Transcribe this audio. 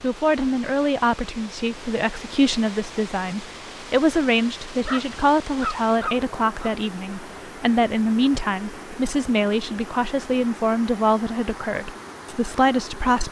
to afford him an early opportunity for the execution of this design, it was arranged that he should call at the hotel at 8 o'clock that evening, and that in the meantime Mrs. Maylie should be cautiously informed of all that had occurred. The slightest prospect